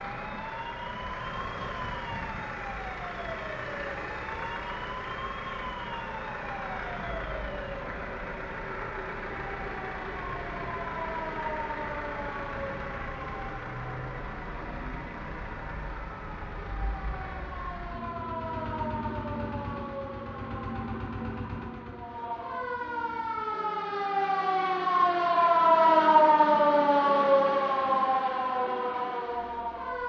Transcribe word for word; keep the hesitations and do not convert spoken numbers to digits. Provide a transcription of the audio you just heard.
(no speech)